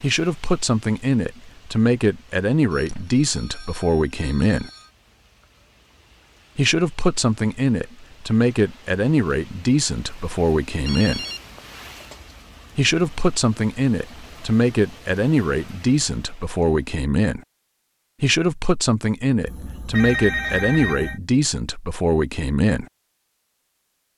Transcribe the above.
He should have put something in it to make it, at any rate, decent before we came in. He should have put something in it to make it, at any rate, decent before we came in. He should have put something in it to make it, at any rate, decent before we came in. He should have put something in it to make it, at any rate, decent before we came in.